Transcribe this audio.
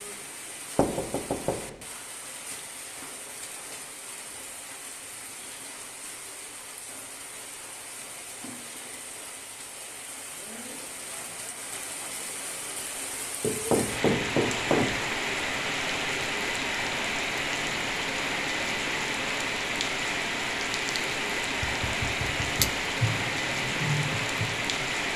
(no speech)